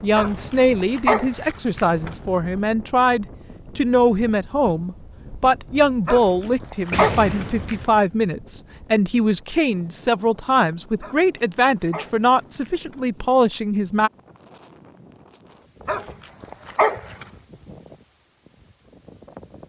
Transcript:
Young Snaily did his exercises for him and tried to know him at home, but young Bull licked him in spite of 55 minutes, and he was caned several times with great advantage for not sufficiently polishing his mouth.